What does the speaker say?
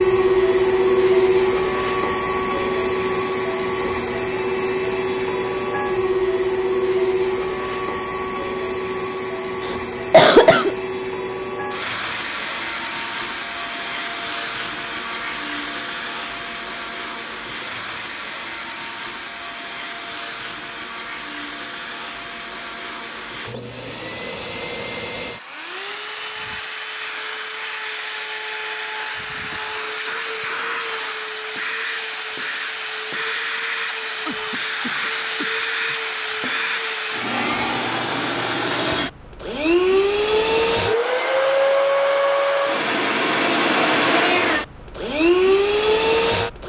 (no speech)